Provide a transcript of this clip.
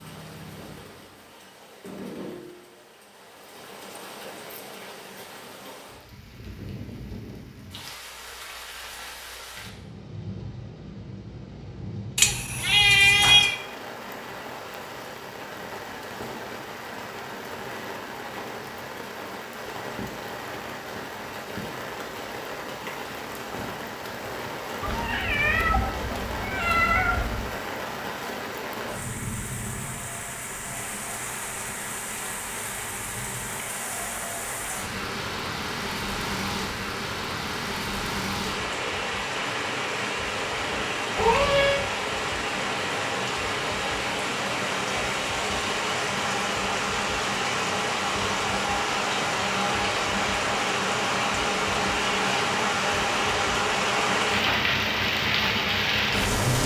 (no speech)